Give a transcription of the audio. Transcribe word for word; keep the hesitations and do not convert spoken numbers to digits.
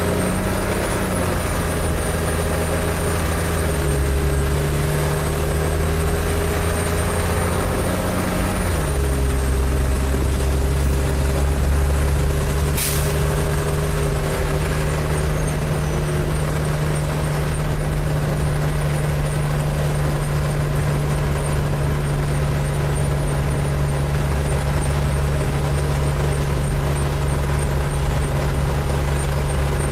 (no speech)